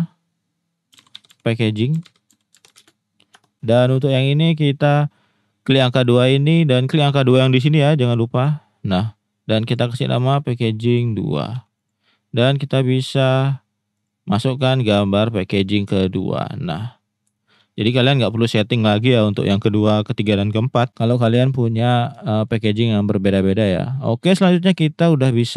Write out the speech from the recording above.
packaging. Dan untuk yang ini kita klik angka 2 ini dan klik angka 2 yang di sini ya, jangan lupa. Nah, dan kita kasih nama packaging 2. Dan kita bisa masukkan gambar packaging kedua. Nah, jadi kalian nggak perlu setting lagi ya untuk yang kedua, ketiga, dan keempat kalau kalian punya packaging yang berbeda-beda ya. Oke, selanjutnya kita udah bisa